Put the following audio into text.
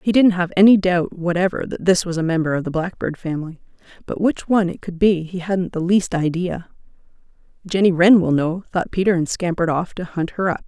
He didn't have any doubt whatever that this was a member of the Blackbird family, but which one it could be he hadn't the least idea. Jenny Wren will know, thought Peter, and scampered off to hunt her up.